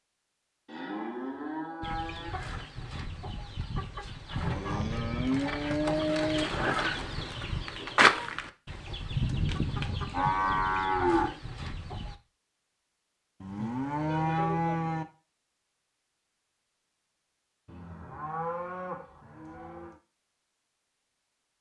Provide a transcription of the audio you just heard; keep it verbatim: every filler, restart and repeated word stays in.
(no speech)